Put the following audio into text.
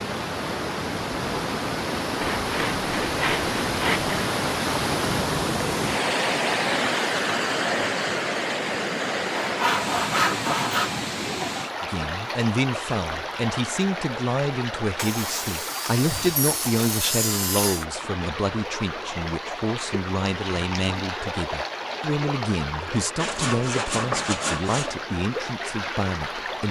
And then fell, and he seemed to glide into a heavy sleep. I lifted not the overshadowing laurels from the bloody trench in which horse and rider lay mangled together. Women again, who stopped to gaze upon us with delight at the entrance of Barnet,